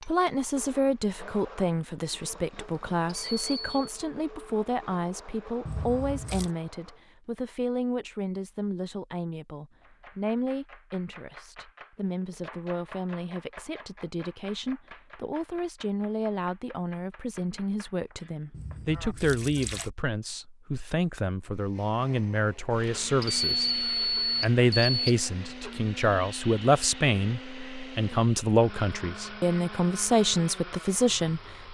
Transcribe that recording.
Politeness is a very difficult thing for this respectable class, who see constantly before their eyes people always animated with a feeling which renders them little amiable, namely interest. The members of the royal family have accepted the dedication. The author is generally allowed the honour of presenting his work to them. They took their leave of the prince, who thanked them for their long and meritorious services, and they then hastened to King Charles, who had left Spain and come to the Low Countries. In their conversations with the physician,